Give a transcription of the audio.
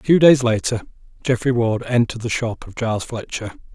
A few days later, Geoffrey Ward entered the shop of Giles Fletcher